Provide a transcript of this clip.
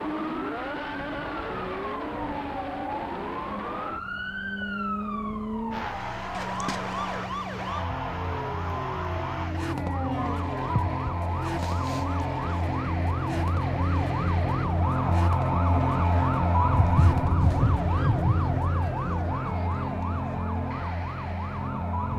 (no speech)